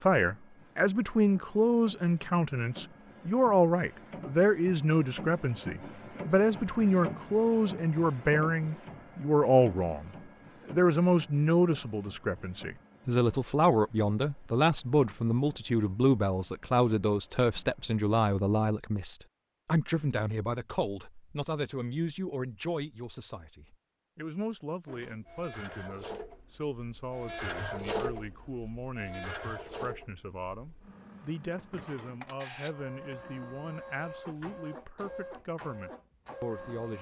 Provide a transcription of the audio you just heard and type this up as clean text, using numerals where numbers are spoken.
Fire, as between clothes and countenance, you're all right. There is no discrepancy. But as between your clothes and your bearing, you're all wrong. There is a most noticeable discrepancy. There's a little flower up yonder, the last bud from the multitude of bluebells that clouded those turf steps in July with a lilac mist. I'm driven down here by the cold, not either to amuse you or enjoy your society. It was most lovely and pleasant in those sylvan solitudes in the early cool morning in the first freshness of autumn. The despotism of heaven is the one absolutely perfect government. Or theology.